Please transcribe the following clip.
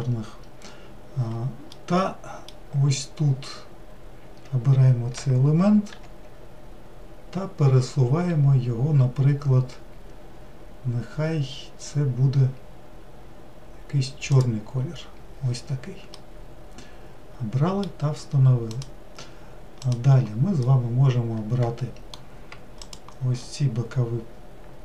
Та ось тут обираємо цей елемент та пересуваємо його, наприклад, нехай це буде якийсь чорний колір. Ось такий. Обрали та встановили. А далі ми з вами можемо обрати ось ці бокові